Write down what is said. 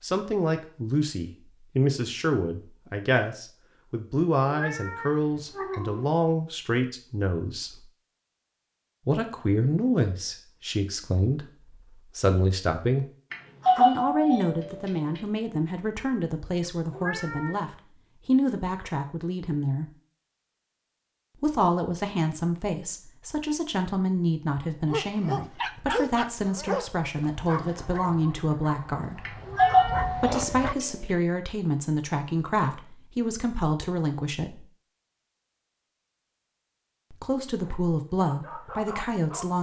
Something like Lucy in Mrs. Sherwood, I guess, with blue eyes and curls and a long, straight nose. "What a queer noise!" she exclaimed, suddenly stopping. Having already noted that the man who made them had returned to the place where the horse had been left, he knew the back track would lead him there. Withal, it was a handsome face, such as a gentleman need not have been ashamed of, but for that sinister expression that told of its belonging to a blackguard. But despite his superior attainments in the tracking craft, he was compelled to relinquish it. Close to the pool of blood, by the coyote's long